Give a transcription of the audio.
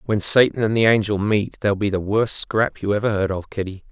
When Satan and the angel meet, they'll be the worst scrap you ever heard of, Kitty.